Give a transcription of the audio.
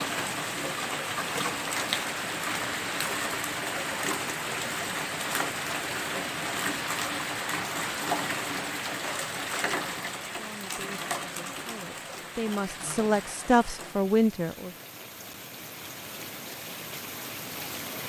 They must select stuffs for winter or